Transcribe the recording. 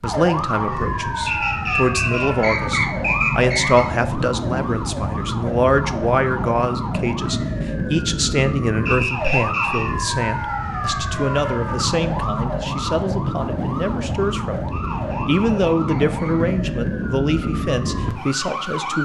As laying time approaches, towards the middle of August, I install half a dozen labyrinth spiders in the large wire gauze cages, each standing in an earthen pan filled with sand. To another of the same kind, she settles upon it and never stirs from it, even though the different arrangement of the leafy fence be such as to